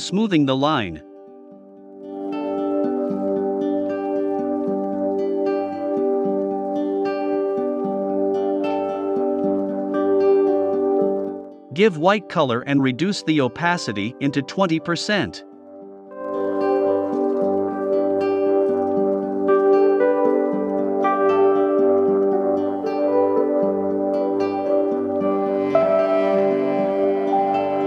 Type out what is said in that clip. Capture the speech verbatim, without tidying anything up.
Smoothing the line. Give white color and reduce the opacity into twenty percent.